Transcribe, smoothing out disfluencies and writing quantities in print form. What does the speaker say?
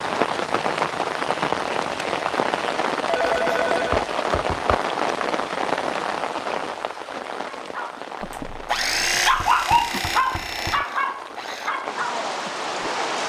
(no speech)